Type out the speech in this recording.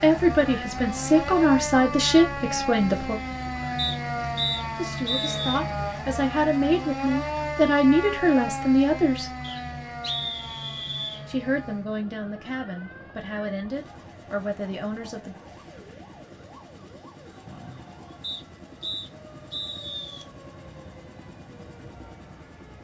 Everybody has been sick on our side of the ship, explained the stewardess thought, as I had a maid with me, that I needed her less than the others. She heard them going down the cabin, but how it ended, or whether the owners of the